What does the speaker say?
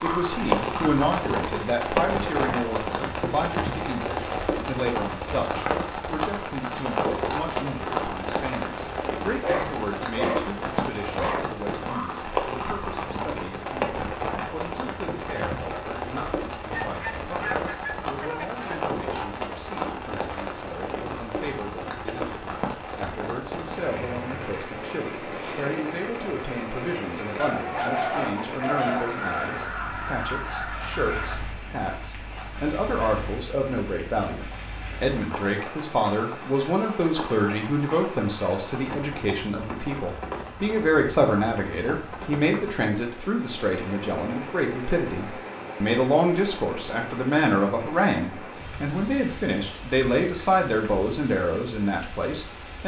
It was he who inaugurated that privateering warfare by which the English, and later on the Dutch, were destined to inflict much injury upon the Spaniards. Drake afterwards made 2 expeditions to the West Indies for the purpose of studying the country. What he took good care, however, not to confide to the public, was that all the information he received from his emissary was unfavorable to the enterprise. Afterwards he sailed along the coast of Chili, where he was able to obtain provisions in abundance in exchange for Nuremberg knives, hatchets, shirts, hats, and other articles of no great value. Edmund Drake, his father, was one of those clergy who devote themselves to the education of the people. Being a very clever navigator, he made the transit through the Strait of Magellan with great rapidity. He made a long discourse after the manner of a harangue, and when they had finished, they laid aside their bows and arrows in that place,